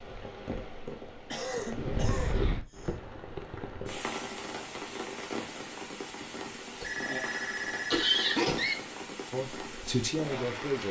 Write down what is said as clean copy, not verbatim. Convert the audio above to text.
Tucciano Godfrey